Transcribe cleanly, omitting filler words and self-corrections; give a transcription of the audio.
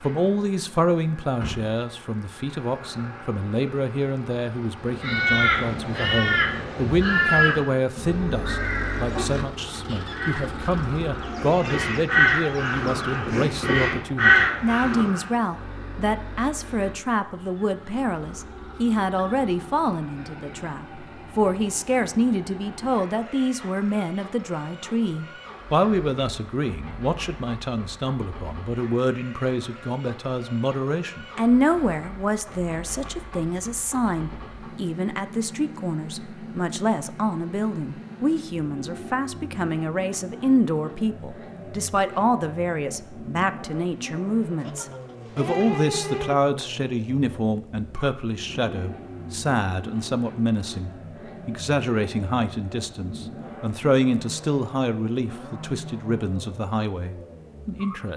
From all these furrowing ploughshares, from the feet of oxen, from a labourer here and there who was breaking the dry clods with a hoe, the wind carried away a thin dust, like so much smoke. You have come here, God has led you here, and you must embrace the opportunity. Now deems Ralph that as for a trap of the wood perilous, he had already fallen into the trap, for he scarce needed to be told that these were men of the Dry Tree. While we were thus agreeing, what should my tongue stumble upon but a word in praise of Gambetta moderation? And nowhere was there such a thing as a sign, even at the street corners, much less on a building. We humans are fast becoming a race of indoor people, despite all the various back-to-nature movements. Over all this the clouds shed a uniform and purplish shadow, sad and somewhat menacing, exaggerating height and distance, and throwing into still higher relief the twisted ribbons of the highway. Interesting.